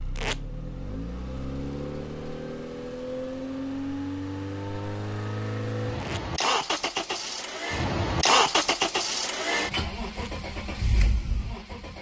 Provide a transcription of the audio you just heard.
(no speech)